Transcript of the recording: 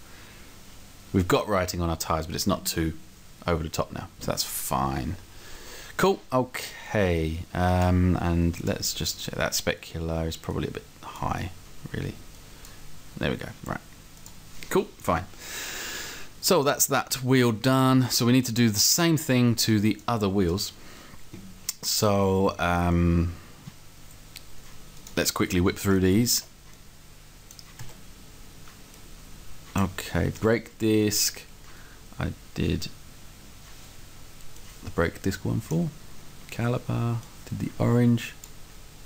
We've got writing on our ties, but it's not too over the top now, so that's fine. Cool, okay, and let's just check that specular is probably a bit high, really. There we go, right. Cool, fine. So that's that wheel done. So we need to do the same thing to the other wheels. So let's quickly whip through these. Okay, brake disc. I did the brake disc one for. Caliper, did the orange.